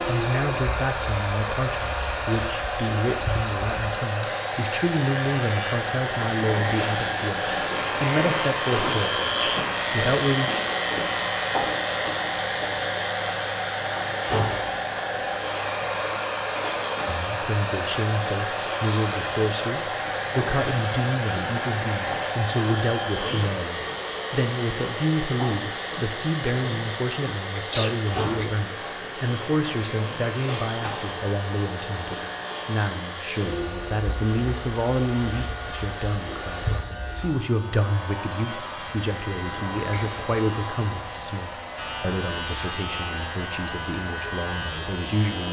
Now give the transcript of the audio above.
and now give back to another contract, which, being writ in the Latin tongue, is truly no more than the contract my lord the abbot wrote. And let us set forth forthwith, without waiting. According to the shameful, miserable forgery, were caught in the doing of an evil deed, and so were dealt with summarily. Then, without being hallooed, the steed bearing the unfortunate man was started in daily earnest, and the forester sent staggering by after it along the way to market. "Now, surely, that is the meanest of all the mean deeds which you have done," he cried. "See what you have done, wicked youth!" ejaculated he, as if quite overcome with dismay. Started on a dissertation on the virtues of the English law by his usual